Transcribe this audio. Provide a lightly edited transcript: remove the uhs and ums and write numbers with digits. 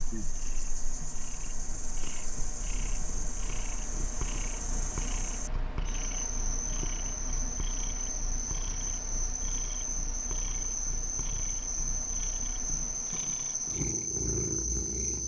(no speech)